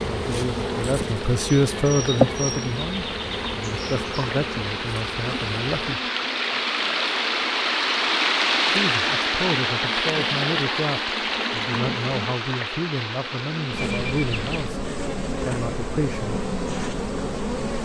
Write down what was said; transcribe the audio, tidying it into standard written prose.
That's my precious photo behind. Just congratulating myself on my lucky. Jesus, I suppose if I could solve my little craft, I do not know how we are feeling love the memories of our ruling house. I cannot appreciate.